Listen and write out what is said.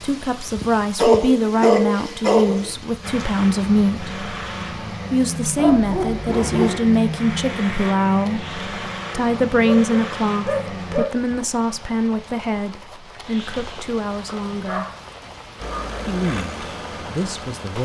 2 cups of rice will be the right amount to use with 2 pounds of meat. Use the same method that is used in making chicken pilau. Tie the brains in a cloth, put them in the saucepan with the head, and cook 2 hours longer. This was the